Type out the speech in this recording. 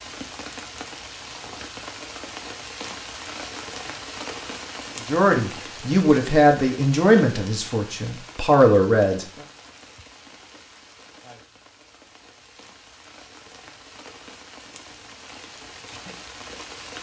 Majority, you would have had the enjoyment of his fortune. Parlor red.